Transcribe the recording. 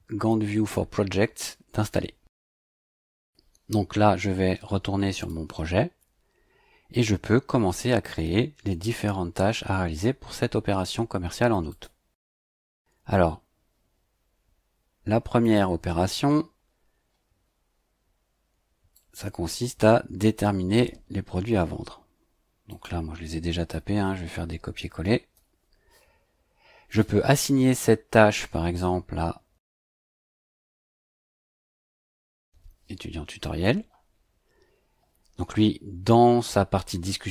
Gantt View for Projects d'installer. Donc là, je vais retourner sur mon projet et je peux commencer à créer les différentes tâches à réaliser pour cette opération commerciale en août. Alors, la première opération, ça consiste à déterminer les produits à vendre. Donc là, moi je les ai déjà tapés, je vais faire des copier-coller. Je peux assigner cette tâche, par exemple, à étudiant tutoriel. Donc lui, dans sa partie discussion,